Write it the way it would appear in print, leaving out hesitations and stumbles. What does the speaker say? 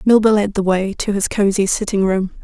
Milburn led the way to his cozy sitting room.